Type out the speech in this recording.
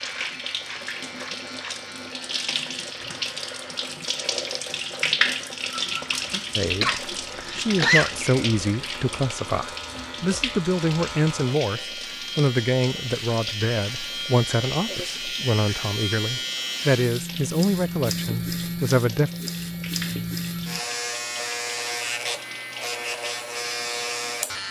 Okay, she is not so easy to classify. This is the building where Anson Morse, one of the gang that robbed Dad, once had an office, went on Tom eagerly. That is, his only recollection was of a